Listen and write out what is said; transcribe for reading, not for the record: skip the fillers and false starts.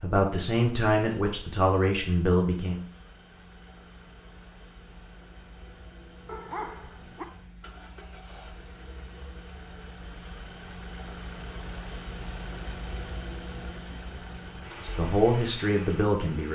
about the same time at which the Toleration Bill became. So the whole history of the bill can be